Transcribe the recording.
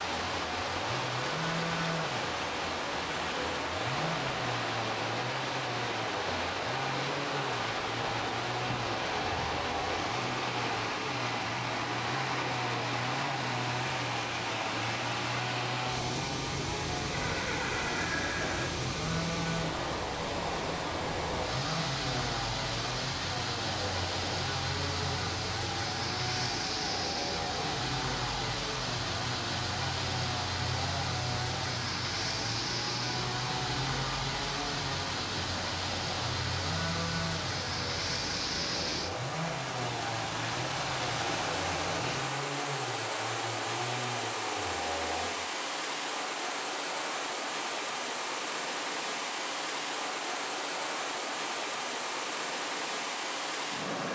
(no speech)